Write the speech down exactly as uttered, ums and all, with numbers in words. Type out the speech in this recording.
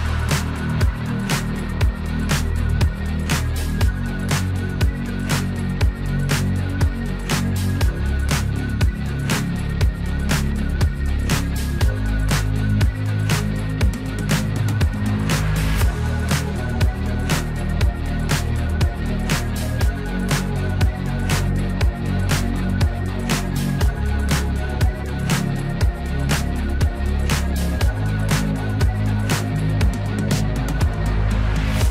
(no speech)